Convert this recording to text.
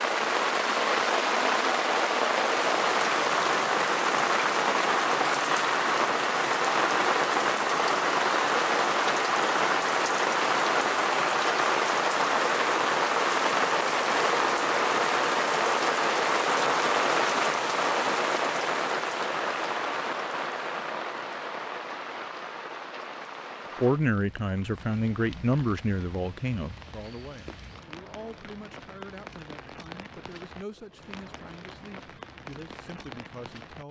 Ordinary kinds are found in great numbers near the volcano. Crawled away. We were all pretty much tired out by that time, but there was no such thing as trying to sleep. This simply because he tells